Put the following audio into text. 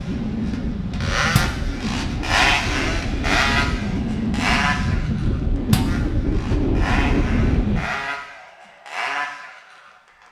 (no speech)